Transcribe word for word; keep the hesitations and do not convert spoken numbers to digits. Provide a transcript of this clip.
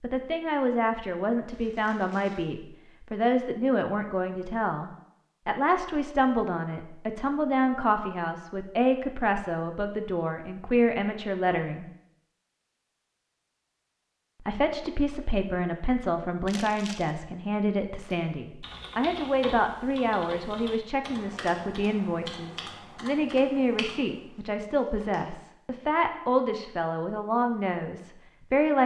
But the thing I was after wasn't to be found on my beat, for those that knew it weren't going to tell. At last we stumbled on it, a tumble-down coffee-house with A. Caprasso above the door in queer amateur lettering. I fetched a piece of paper and a pencil from Blenkiron's desk and handed it to Sandy. I had to wait about three hours while he was checking the stuff with the invoices, and then he gave me a receipt, which I still possess. A fat, oldish fellow with a long nose, very like